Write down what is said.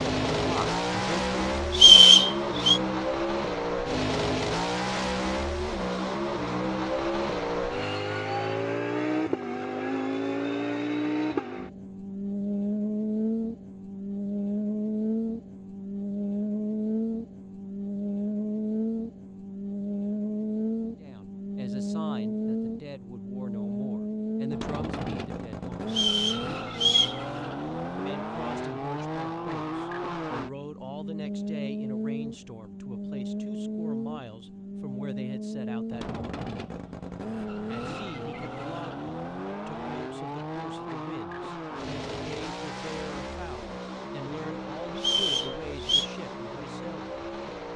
Storm to a place 2 miles from where they had set out that morning. At sea, he kept the logbook, took notes of the course of the winds, and if the gauge were fair or foul, and learned all he could of the ways of the ship and how to sail it.